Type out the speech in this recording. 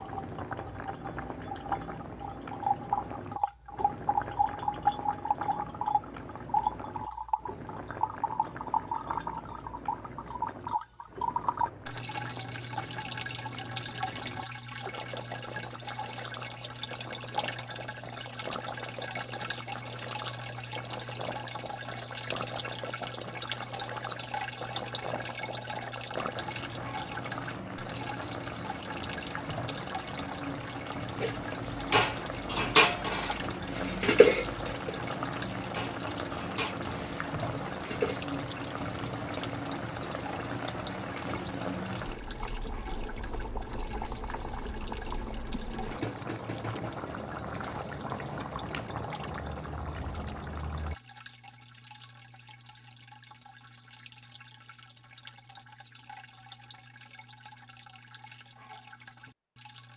(no speech)